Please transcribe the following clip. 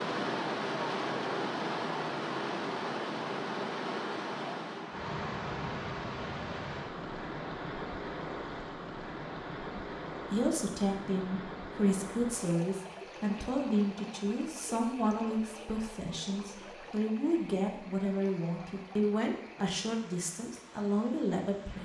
He also thanked Bim for his good service and told Bim to choose some modeling professions where he would get whatever he wanted. They went a short distance along the level plain.